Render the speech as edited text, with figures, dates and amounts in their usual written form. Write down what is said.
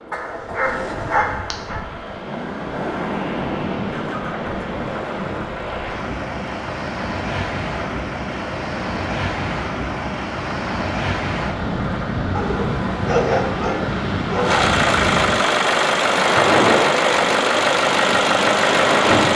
(no speech)